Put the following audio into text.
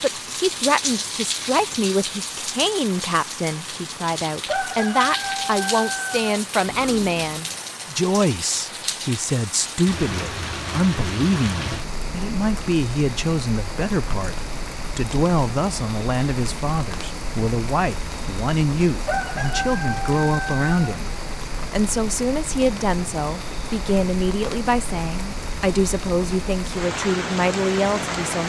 But he threatened to strike me with his cane, Captain, she cried out. And that I won't stand from any man. Joyce, he said stupidly, unbelievingly, that it might be he had chosen the better part, to dwell thus on the land of his fathers, with a wife, one in youth, and children to grow up around him. And so soon as he had done so, began immediately by saying, I do suppose you think you were treated mightily ill to be so